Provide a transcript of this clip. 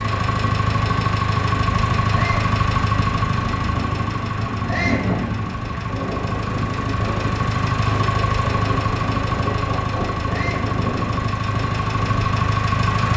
(no speech)